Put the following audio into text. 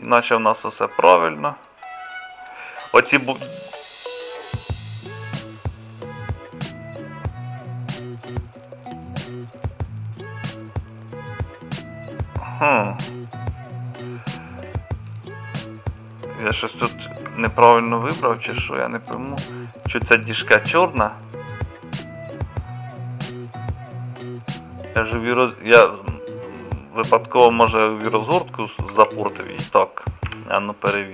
Наче в нас усе правильно. Оці Я щось тут неправильно вибрав, чи що, я не пойму. Чи ця діжка чорна? Я випадково, може, розгортку запортив її. Так, а ну перевірю.